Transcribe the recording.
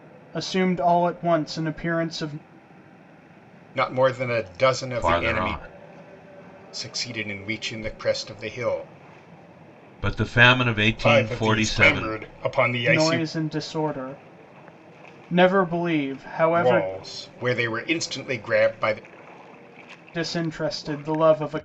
assumed all at once an appearance of... Not more than a dozen of the enemy succeeded in reaching the crest of the hill. But the famine of 1847... upon the icy noise and disorder. Never believe, however... walls, where they were instantly grabbed by the... disinterested the love of a